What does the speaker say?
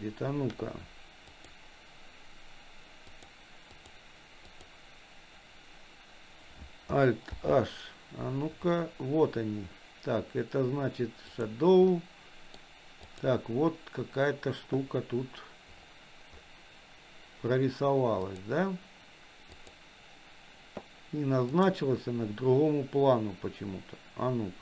Где-то, ну-ка. Alt-H. А ну-ка, вот они. Так, это значит Shadow. Так, вот какая-то штука тут прорисовалась, да? И назначилась она к другому плану почему-то. А ну-ка.